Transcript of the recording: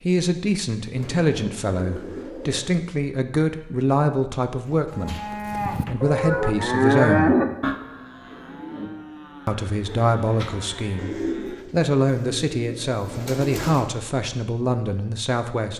He is a decent, intelligent fellow, distinctly a good, reliable type of workman, and with a headpiece of his own. Out of his diabolical scheme, let alone the city itself and the very heart of fashionable London in the southwest.